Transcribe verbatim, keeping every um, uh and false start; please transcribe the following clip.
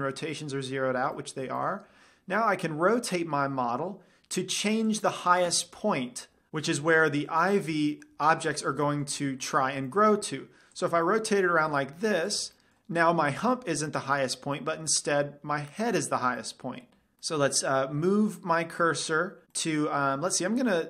rotations are zeroed out, which they are. Now I can rotate my model to change the highest point, which is where the I V objects are going to try and grow to. So if I rotate it around like this, now my hump isn't the highest point, but instead my head is the highest point. So let's uh, move my cursor to, um, let's see, I'm gonna